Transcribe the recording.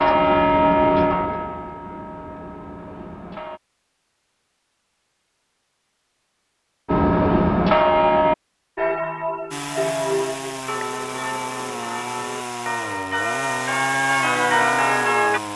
(no speech)